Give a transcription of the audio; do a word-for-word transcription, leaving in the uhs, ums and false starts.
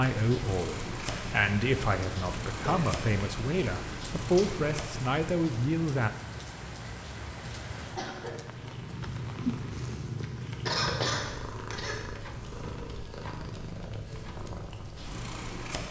I owe all, and if I have not become a famous whaler, the fault rests neither with you that...